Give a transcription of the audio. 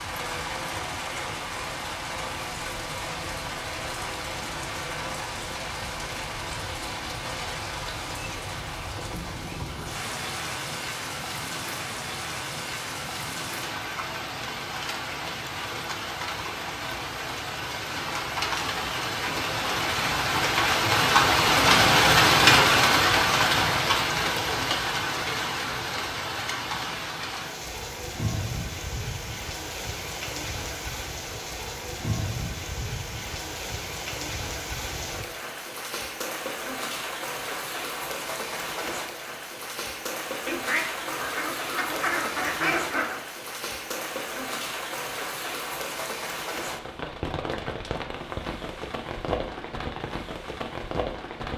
(no speech)